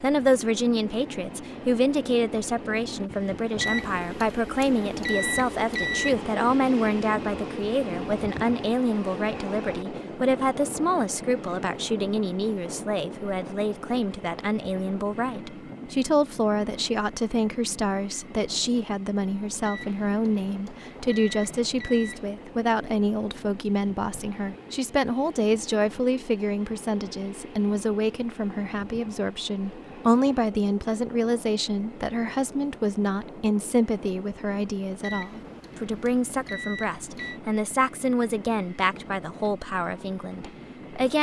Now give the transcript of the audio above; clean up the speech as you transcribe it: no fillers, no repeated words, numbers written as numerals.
then of those Virginian patriots who vindicated their separation from the British Empire by proclaiming it to be a self-evident truth that all men were endowed by the Creator with an unalienable right to liberty, would have had the smallest scruple about shooting any Negro slave who had laid claim to that unalienable right. She told Flora that she ought to thank her stars that she had the money herself in her own name to do just as she pleased with, without any old fogey men bossing her. She spent whole days joyfully figuring percentages and was awakened from her happy absorption only by the unpleasant realization that her husband was not in sympathy with her ideas at all. For to bring succor from Brest, and the Saxon was again backed by the whole power of England. Again,